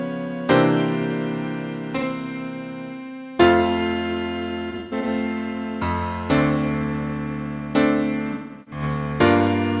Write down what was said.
(no speech)